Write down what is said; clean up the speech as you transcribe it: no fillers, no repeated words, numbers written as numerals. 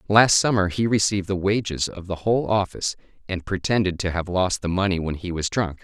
Last summer, he received the wages of the whole office and pretended to have lost the money when he was drunk.